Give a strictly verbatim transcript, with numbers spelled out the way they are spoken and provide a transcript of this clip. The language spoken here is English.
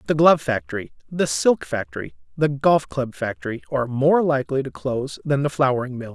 the glove factory, the silk factory, the golf club factory are more likely to close than the flouring mill.